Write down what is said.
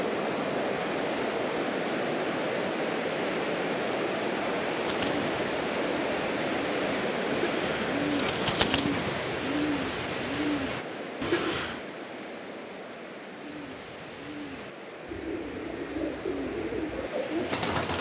(no speech)